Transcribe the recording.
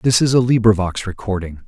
This is a LibriVox recording.